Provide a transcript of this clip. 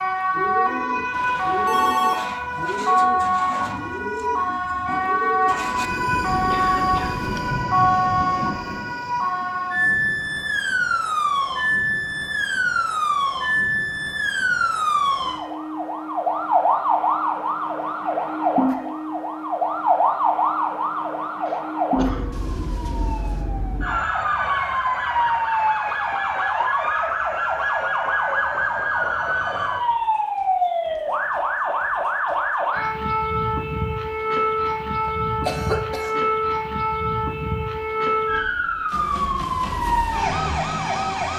(no speech)